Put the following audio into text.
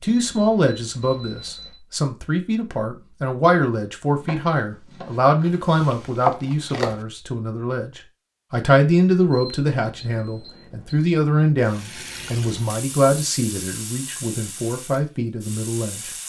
Two small ledges above this, some 3 feet apart, and a wider ledge 4 feet higher, allowed me to climb up without the use of ladders to another ledge. I tied the end of the rope to the hatchet handle and threw the other end down, and was mighty glad to see that it reached within 4 or 5 feet of the middle ledge.